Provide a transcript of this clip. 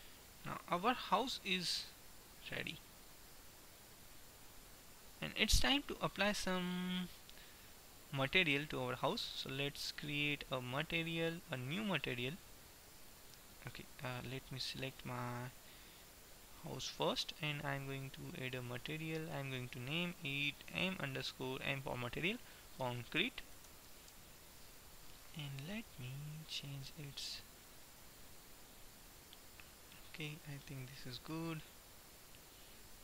Now our house is ready, and it's time to apply some material to our house. So let's create a new material. Okay, let me select my house first, and I'm going to add a material. I'm going to name it m_m for material concrete, and let me change its. Okay, I think this is good.